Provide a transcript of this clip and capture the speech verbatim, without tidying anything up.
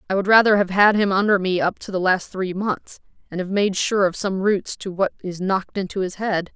I would rather have had him under me up to the last three months, and have made sure of some roots to what is knocked into his head.